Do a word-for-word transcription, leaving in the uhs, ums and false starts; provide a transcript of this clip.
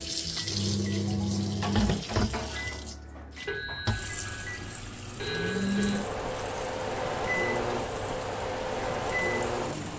(no speech)